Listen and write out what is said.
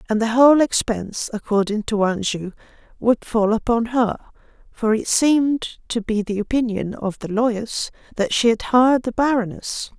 and the whole expense, according to Anjou, would fall upon her, for it seemed to be the opinion of the lawyers that she had hired the Baroness.